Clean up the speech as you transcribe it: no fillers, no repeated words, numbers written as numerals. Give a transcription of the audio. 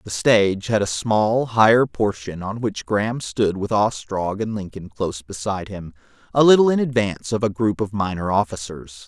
The stage had a small, higher portion on which Graham stood with Ostrog and Lincoln close beside him, a little in advance of a group of minor officers.